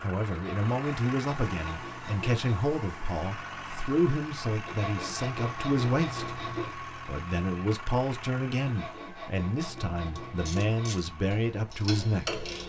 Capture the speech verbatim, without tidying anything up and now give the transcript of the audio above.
However, in a moment he was up again, and catching hold of Paul, threw him so that he sank up to his waist. But then it was Paul's turn again, and this time the man was buried up to his neck.